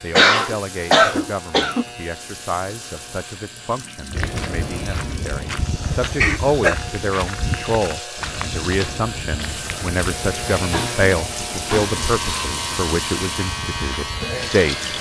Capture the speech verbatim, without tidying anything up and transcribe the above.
They only delegate to the government the exercise of such of its functions as may be necessary, subject always to their own control, and to reassumption whenever such government fails to fulfill the purposes for which it was instituted. States